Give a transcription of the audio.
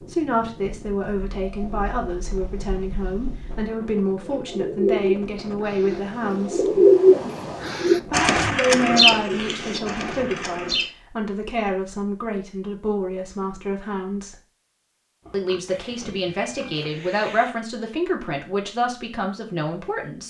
Soon after this they were overtaken by others who were returning home, and who had been more fortunate than they in getting away with the hounds. Perhaps the day may arrive in which they shall be codified, under the care of some great and laborious master of hounds. It leaves the case to be investigated without reference to the fingerprint, which thus becomes of no importance.